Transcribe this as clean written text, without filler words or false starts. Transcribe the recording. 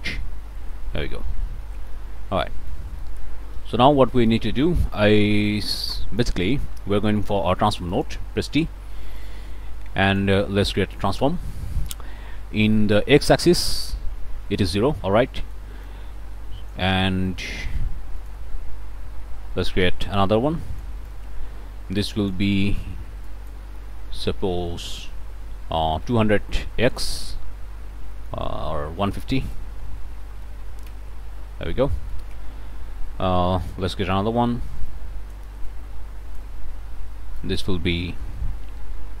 There we go. Alright, so now what we need to do is basically we're going for our transform node. Press T and let's create a transform. In the x-axis it is 0. Alright, and let's create another one. This will be, suppose 200x or 150. There we go. Let's get another one. This will be